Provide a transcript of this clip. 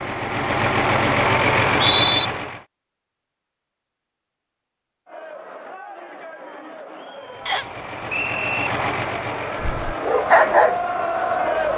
(no speech)